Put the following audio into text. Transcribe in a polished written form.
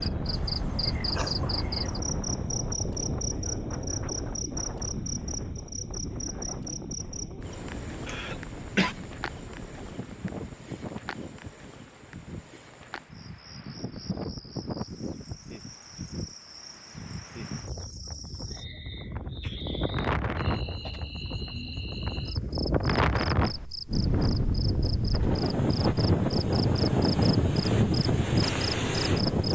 (no speech)